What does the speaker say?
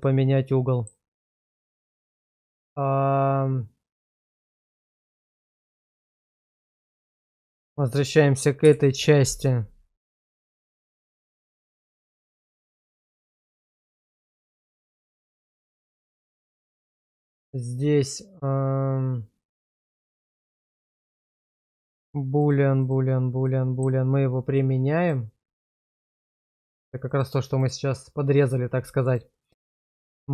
поменять угол. Возвращаемся к этой части. Здесь boolean. Мы его применяем. Это как раз то, что мы сейчас подрезали, так сказать.